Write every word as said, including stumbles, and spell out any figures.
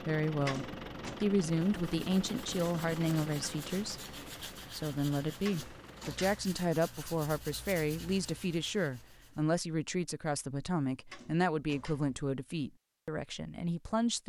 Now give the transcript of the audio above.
Very well. He resumed, with the ancient chill hardening over his features. So then let it be. With Jackson tied up before Harper's Ferry, Lee's defeat is sure, unless he retreats across the Potomac, and that would be equivalent to a defeat. Direction, and he plunged